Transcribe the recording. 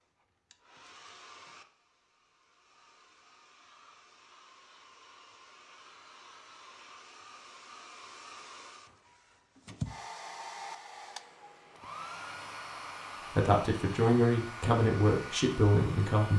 Adapted for joinery, cabinet work, shipbuilding and carpentry.